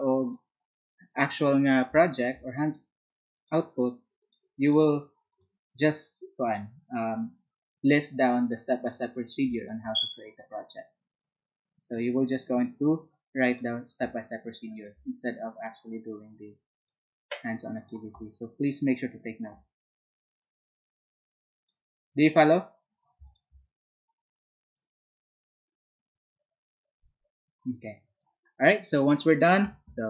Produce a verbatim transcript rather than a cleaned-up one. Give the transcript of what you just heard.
o actual nga project or hand output, you will just one um, list down the step-by-step procedure on how to create a project. So you will just going to write down step-by-step procedure instead of actually doing the hands-on activity. So please make sure to take note. Do you follow? Okay. Alright, so once we're done, so